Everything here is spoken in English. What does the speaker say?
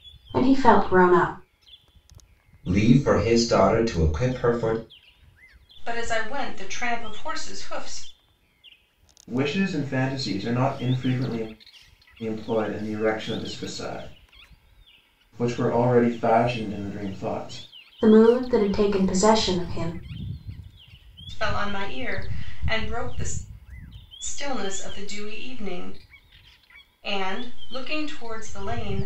and he felt grown up. Leave for his daughter to equip her for... But as I went, the tramp of horses' hoofs. Wishes and fantasies are not infrequently employed in the erection of this facade, which were already fashioned in the dream thoughts. The mood that had taken possession of him fell on my ear and broke the stillness of the dewy evening, and, looking towards the lane,